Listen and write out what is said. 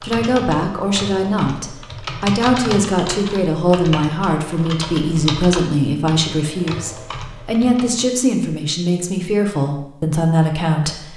Should I go back, or should I not? I doubt he has got too great a hold in my heart for me to be easy presently if I should refuse. And yet this gypsy information makes me fearful, since on that account